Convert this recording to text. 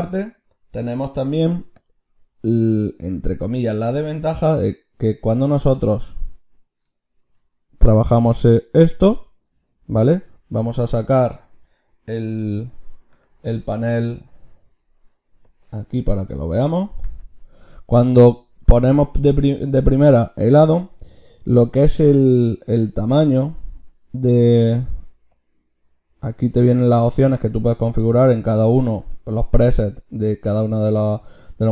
tenemos también, entre comillas, la desventaja de que cuando nosotros trabajamos esto, ¿vale? Vamos a sacar el panel aquí para que lo veamos. Cuando ponemos de primera el addon, lo que es el tamaño de... Aquí te vienen las opciones que tú puedes configurar en cada uno, los presets de cada una de los